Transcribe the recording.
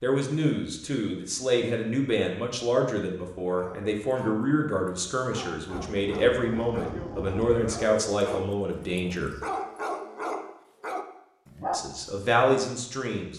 There was news, too, that Slade had a new band much larger than before, and they formed a rearguard of skirmishers, which made every moment of a Northern Scout's life a moment of danger. Of valleys and streams,